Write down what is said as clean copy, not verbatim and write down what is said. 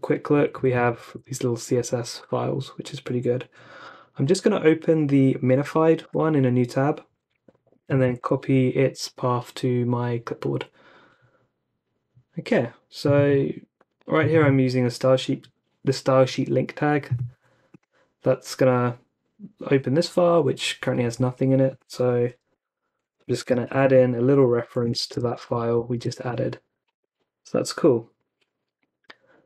quick look, we have these little CSS files, which is pretty good. I'm just going to open the minified one in a new tab and then copy its path to my clipboard. Okay, so right here I'm using the style sheet link tag. That's gonna open this file, which currently has nothing in it. So I'm just gonna add in a little reference to that file we just added. So that's cool.